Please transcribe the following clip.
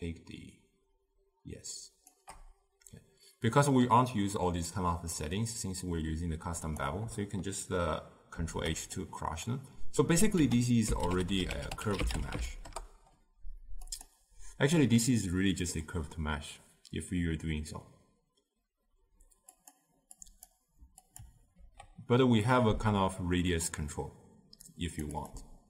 8D. Yes. Okay. Because we want to use all these kind of settings since we're using the custom bevel, so you can just Control H to crush them. So basically, this is already a curve to mesh. Actually, this is really just a curve to mesh if you're doing so. But we have a kind of radius control if you want.